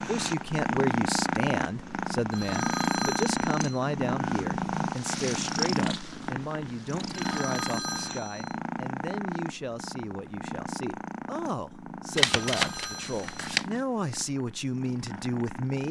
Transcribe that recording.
"Of course you can't where you stand," said the man, "but just come and lie down here and stare straight up, and mind you don't take your eyes off the sky, and then you shall see what you shall see." "Oh," said the lad to the troll, "now I see what you mean to do with me."